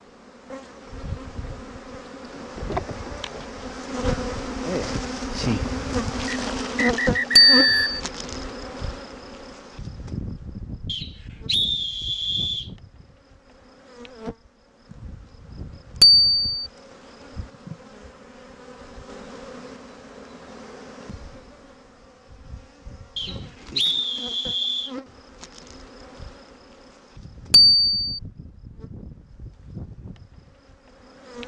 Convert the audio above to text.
Sim.